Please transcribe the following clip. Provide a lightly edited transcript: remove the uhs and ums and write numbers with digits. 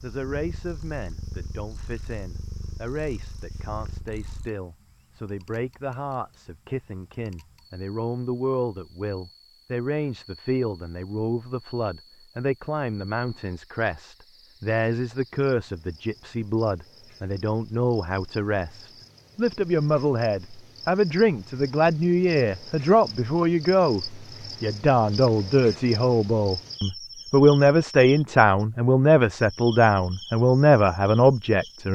There's a race of men that don't fit in, a race that can't stay still. So they break the hearts of kith and kin, and they roam the world at will. They range the field and they rove the flood, and they climb the mountain's crest. Theirs is the curse of the gypsy blood, and they don't know how to rest. Lift up your muddled head, have a drink to the glad new year, a drop before you go, you darned old dirty hobo. But we'll never stay in town, and we'll never settle down, and we'll never have an object to